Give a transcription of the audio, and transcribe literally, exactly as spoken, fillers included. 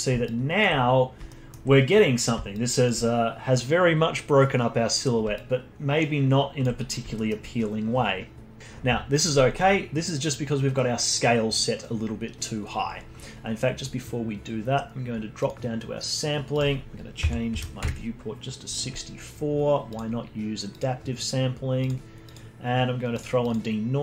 See that now we're getting something. This has, uh, has very much broken up our silhouette, but maybe not in a particularly appealing way. Now, this is okay. This is just because we've got our scale set a little bit too high. In fact, just before we do that, I'm going to drop down to our sampling. I'm going to change my viewport just to sixty-four. Why not use adaptive sampling? And I'm going to throw on denoise.